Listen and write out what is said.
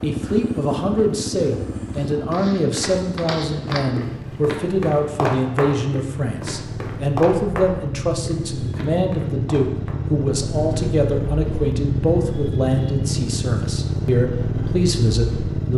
A fleet of 100 sail and an army of 7,000 men were fitted out for the invasion of France, and both of them entrusted to the command of the Duke, who was altogether unacquainted both with land and sea service. Here, please visit